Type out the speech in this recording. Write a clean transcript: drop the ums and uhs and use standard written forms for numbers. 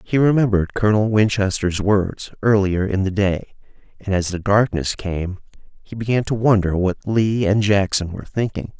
He remembered Colonel Winchester's words earlier in the day, and as the darkness came, he began to wonder what Lee and Jackson were thinking.